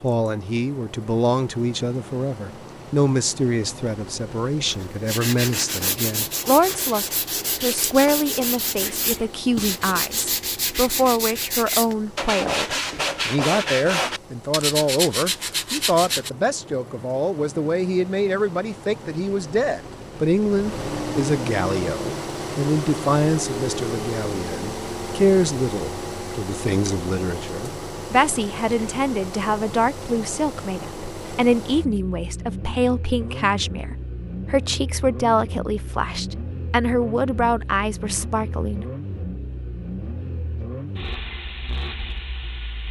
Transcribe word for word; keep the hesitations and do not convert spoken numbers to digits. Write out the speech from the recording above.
Paul and he were to belong to each other forever. No mysterious threat of separation could ever menace them again. Lawrence looked her squarely in the face with accusing eyes, before which her own quailed. He got there and thought it all over. He thought that the best joke of all was the way he had made everybody think that he was dead. But England is a Gallio, and in defiance of Mister Le Gallienne, cares little for the things of literature. Bessie had intended to have a dark blue silk made up, and an evening waist of pale pink cashmere. Her cheeks were delicately flushed, and her wood-brown eyes were sparkling.